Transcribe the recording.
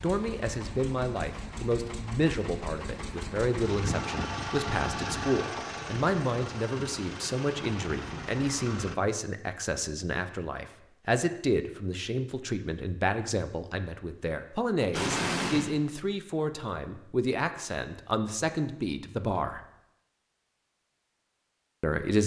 Stormy as has been my life, the most miserable part of it, with very little exception, was passed at school, and my mind never received so much injury from any scenes of vice and excesses in afterlife, as it did from the shameful treatment and bad example I met with there. Polonaise is in 3/4 time, with the accent on the second beat of the bar. It is